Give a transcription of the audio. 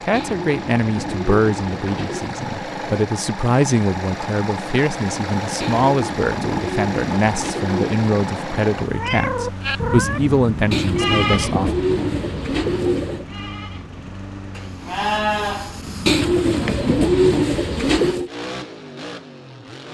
Cats are great enemies to birds in the breeding season, but it is surprising with what terrible fierceness even the smallest birds will defend their nests from the inroads of predatory cats, whose evil intentions are thus often.